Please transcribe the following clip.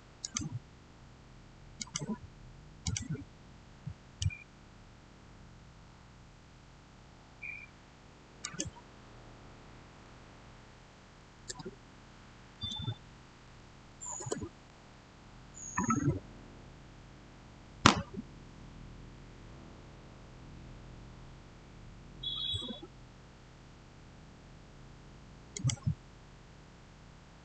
(no speech)